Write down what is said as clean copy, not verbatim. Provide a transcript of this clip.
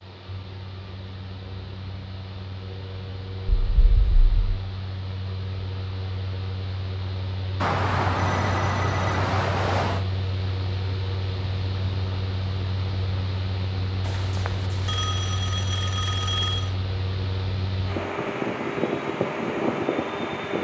(no speech)